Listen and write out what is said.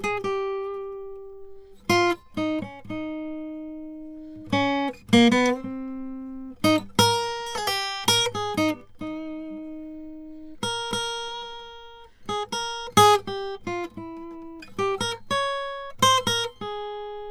(no speech)